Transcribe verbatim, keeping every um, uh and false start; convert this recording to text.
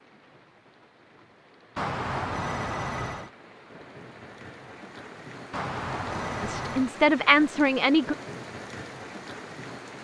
Instead of answering any